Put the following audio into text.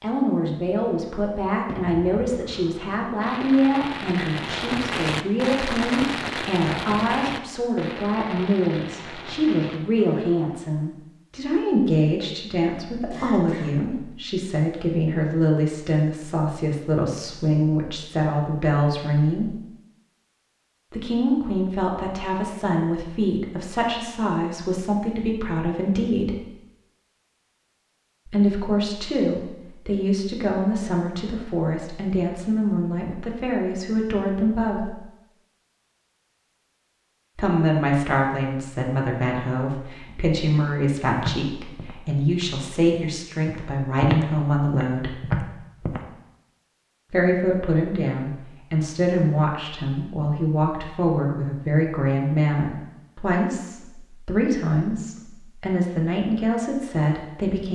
Eleanor's veil was put back, and I noticed that she was half laughing yet, and her cheeks were real clean, and her eyes sort of bright moons. She looked real handsome. "Did I engage to dance with all of you?" she said, giving her lily stem the sauciest little swing which set all the bells ringing. The king and queen felt that to have a son with feet of such a size was something to be proud of indeed. And of course, too, they used to go in the summer to the forest and dance in the moonlight with the fairies who adored them both. "Come then, my starvelings," said Mother Van Hove, pinching Marie's fat cheek, "and you shall save your strength by riding home on the load." Fairyfoot put him down and stood and watched him while he walked forward with a very grand manner. Twice, 3 times, and as the nightingales had said, they became